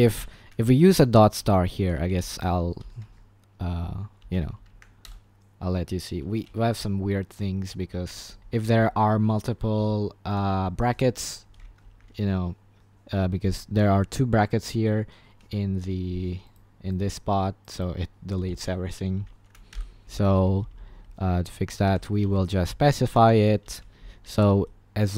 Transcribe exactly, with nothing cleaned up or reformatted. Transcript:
if if we use a dot star here, I guess I'll uh you know I'll let you see. We, we have some weird things, because if there are multiple uh brackets, you know uh, because there are two brackets here in the in this spot, so it deletes everything. So uh, to fix that, we will just specify it. So as